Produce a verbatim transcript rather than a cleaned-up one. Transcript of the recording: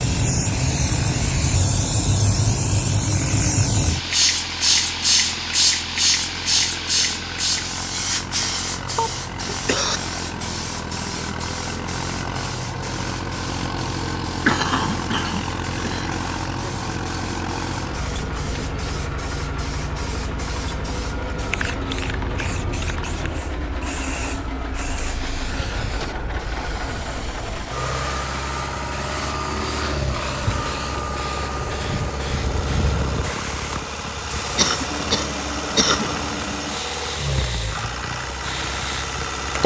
(no speech)